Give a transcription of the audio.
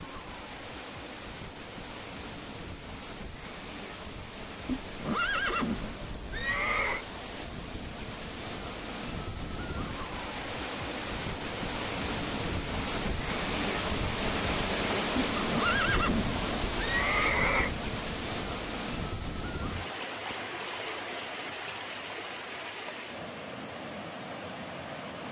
(no speech)